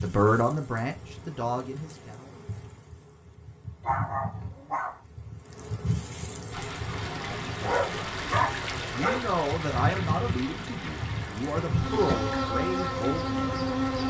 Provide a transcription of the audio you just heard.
The bird on the branch, the dog in his kennel. You know that I am not alluding to you. You are the poor, brave old